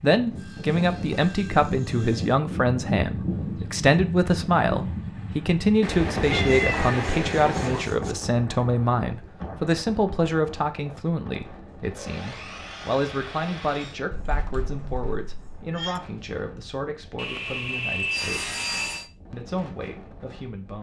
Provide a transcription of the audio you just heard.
Then, giving up the empty cup into his young friend's hand, extended with a smile, he continued to expatiate upon the patriotic nature of the San Tome mine, for the simple pleasure of talking fluently, it seemed, while his reclining body jerked backwards and forwards in a rocking chair of the sort exported from the United States, and its own weight of human bone.